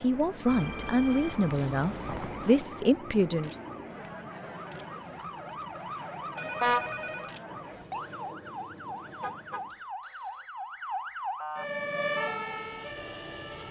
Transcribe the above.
He was right and reasonable enough. This impudent...